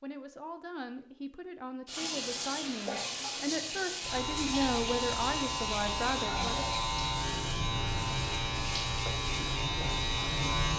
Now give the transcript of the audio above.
When it was all done, he put it on the table beside me, and at first I didn't know whether I was the live rabbit or